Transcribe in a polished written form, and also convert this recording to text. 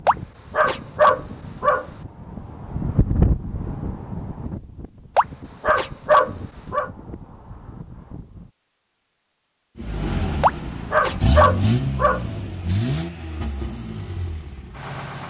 (no speech)